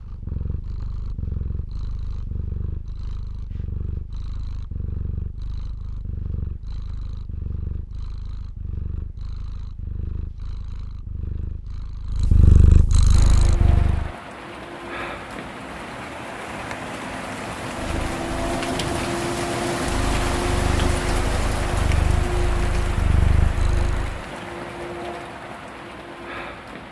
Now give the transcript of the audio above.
(no speech)